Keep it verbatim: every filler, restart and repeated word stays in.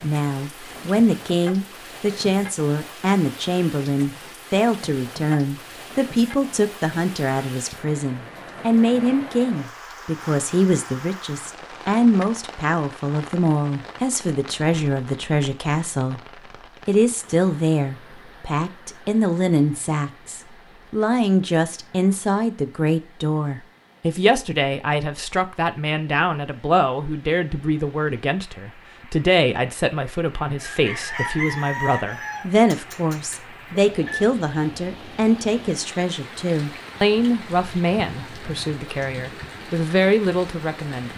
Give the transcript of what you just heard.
Now, when the king, the chancellor, and the chamberlain failed to return, the people took the hunter out of his prison and made him king, because he was the richest and most powerful of them all. As for the treasure of the treasure castle, it is still there, packed in the linen sacks, lying just inside the great door. If yesterday I'd have struck that man down at a blow who dared to breathe a word against her, today I'd set my foot upon his face if he was my brother. Then, of course, they could kill the hunter and take his treasure too. Plain, rough man, pursued the carrier, with very little to recommend him.